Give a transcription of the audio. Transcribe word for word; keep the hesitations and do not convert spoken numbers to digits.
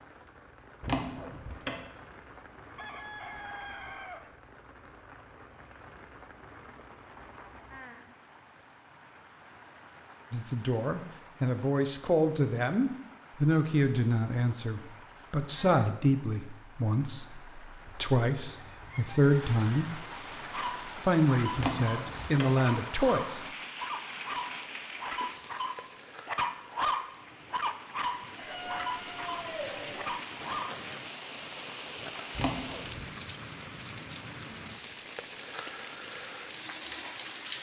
At the door, and a voice called to them. Pinocchio did not answer, but sighed deeply, once, twice, a third time. Finally, he said, "In the land of toys."